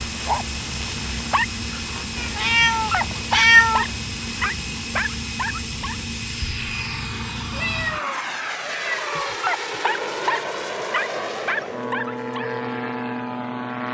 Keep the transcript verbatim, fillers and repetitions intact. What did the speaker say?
(no speech)